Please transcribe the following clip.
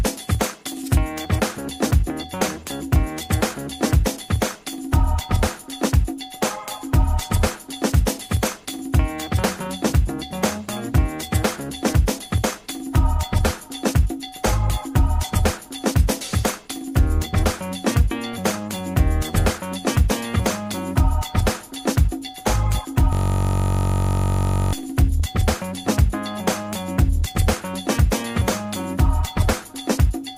(no speech)